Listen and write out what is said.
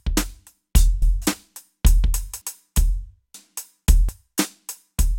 (no speech)